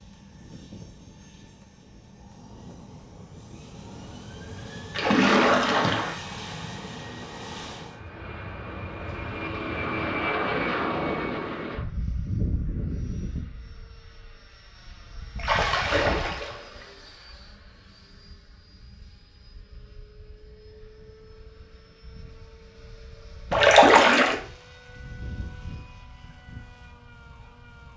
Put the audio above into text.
(no speech)